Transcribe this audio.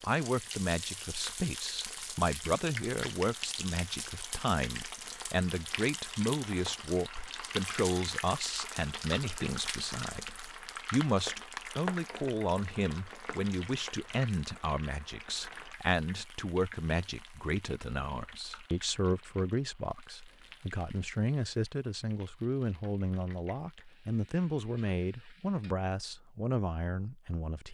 I work the magic of space. My brother here works the magic of time. And the great Mobius warp controls us and many things beside. You must only call on him when you wish to end our magics and to work a magic greater than ours. Each served for a grease box. The cotton string assisted a single screw in holding on the lock, and the thimbles were made, one of brass, one of iron, and one of tin.